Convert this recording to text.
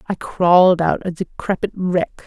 I crawled out a decrepit wreck